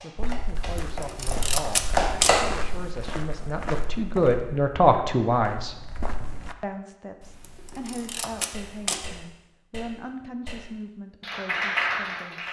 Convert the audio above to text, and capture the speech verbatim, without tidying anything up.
Before you can call yourself known at all, it assures us you must not look too good nor talk too wise. Down steps and holds out their hands with an unconscious movement of gracious fingers.